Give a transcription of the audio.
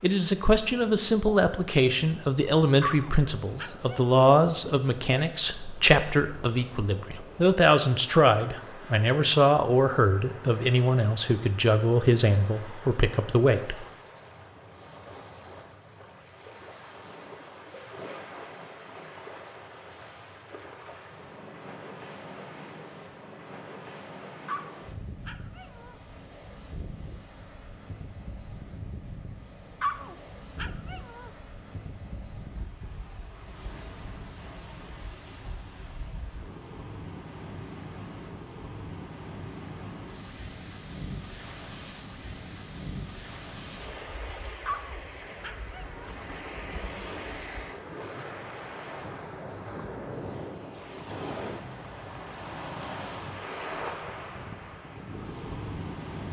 It is a question of a simple application of the elementary principles of the laws of mechanics, chapter of equilibrium. Though thousands tried, I never saw or heard of anyone else who could juggle his anvil or pick up the weight.